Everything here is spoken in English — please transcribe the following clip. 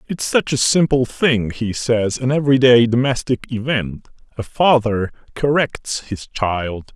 It's such a simple thing, he says, an everyday domestic event. A father corrects his child.